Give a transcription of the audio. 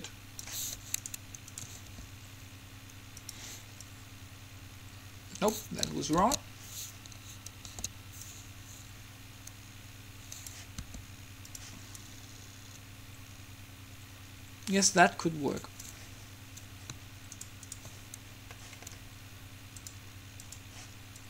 Nope, that was wrong. Yes, that could work.